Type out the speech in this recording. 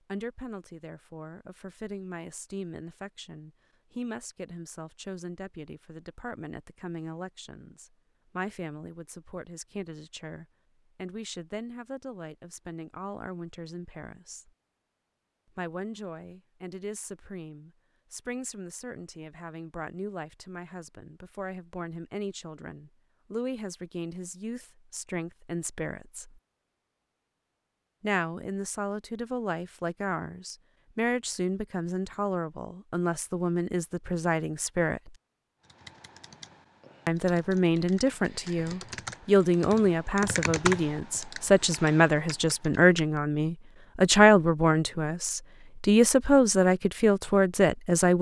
Under penalty, therefore, of forfeiting my esteem and affection, he must get himself chosen deputy for the department at the coming elections. My family would support his candidature, and we should then have the delight of spending all our winters in Paris. My one joy, and it is supreme, springs from the certainty of having brought new life to my husband before I have borne him any children. Louis has regained his youth, strength, and spirits. Now, in the solitude of a life like ours, marriage soon becomes intolerable unless the woman is the presiding spirit. Time that I've remained indifferent to you, yielding only a passive obedience, such as my mother has just been urging on me. A child were born to us. Do you suppose that I could feel towards it as I